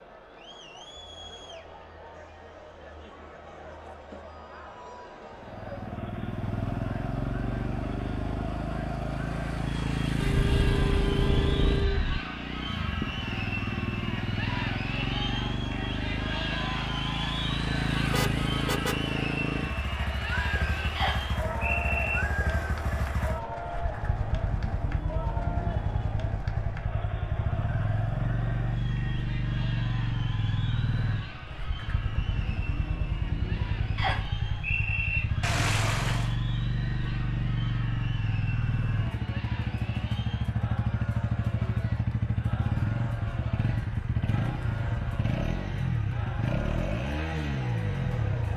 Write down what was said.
(no speech)